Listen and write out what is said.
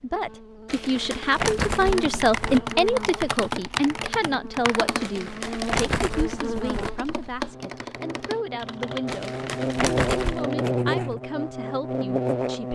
But if you should happen to find yourself in any difficulty and cannot tell what to do, take the goose's wing from the basket and throw it out of the window. In a moment I will come to help you. She